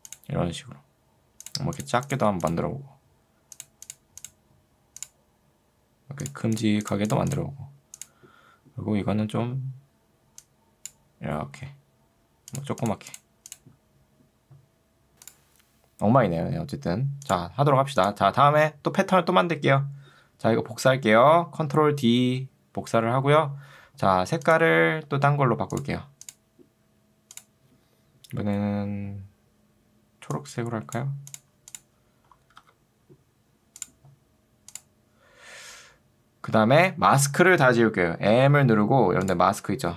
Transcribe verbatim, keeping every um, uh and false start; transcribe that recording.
이런 식으로 뭐 이렇게 작게도 한번 만들어보고 이렇게 큼직하게도 만들어보고 그리고 이거는 좀 이렇게 뭐 조그맣게 엉망이네요. 어쨌든 자 하도록 합시다. 자 다음에 또 패턴을 또 만들게요. 자 이거 복사할게요. 컨트롤 D 복사를 하고요. 자 색깔을 또 딴 걸로 바꿀게요. 이번에는 초록색으로 할까요? 그 다음에 마스크를 다 지울게요. M을 누르고 여러분들 마스크 있죠?